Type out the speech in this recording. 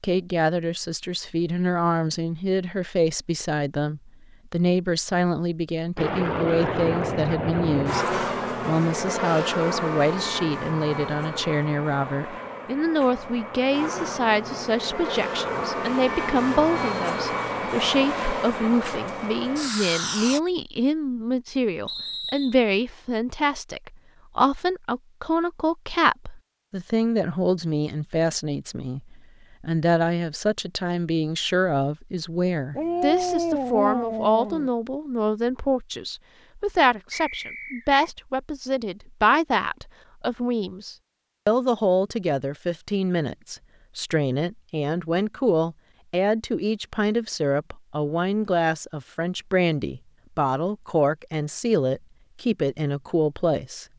Kate gathered her sister's feet in her arms and hid her face beside them. The neighbors silently began taking away things that had been used, while Mrs. Howe chose her whitest sheet and laid it on a chair near Robert. In the North, we gaze aside to such projections, and they become bolder us, the shape of roofing being then nearly immaterial and very fantastic, often a conical cap. The thing that holds me and fascinates me, and that I have such a time being sure of, is where. This is the form of all the noble northern porches, without exception, best represented by that of Weems. Boil the whole together 15 minutes. Strain it, and, when cool, add to each pint of syrup a wineglass of French brandy. Bottle, cork, and seal it. Keep it in a cool place.